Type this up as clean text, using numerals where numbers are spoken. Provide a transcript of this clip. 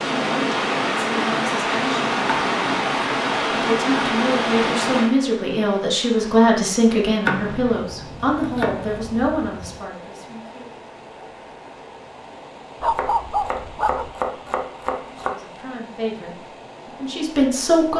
Lieutenant Miller made her so miserably ill that she was glad to sink again on her pillows. On the whole, there was no one on the Spartacus who she was a prime favorite, and she's been so good.